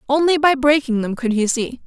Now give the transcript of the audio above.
Only by breaking them could he see.